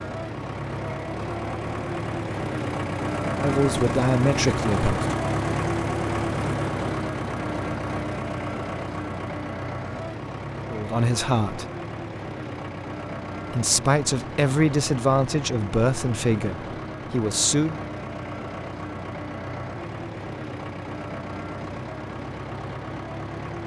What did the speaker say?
Ovals were diametrically opposed. On his heart. In spite of every disadvantage of birth and figure, he was soon